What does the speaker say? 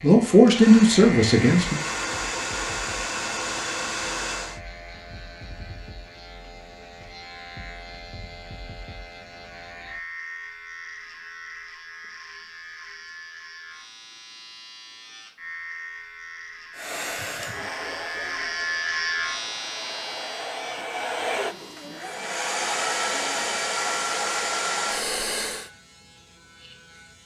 Though forced into service against me.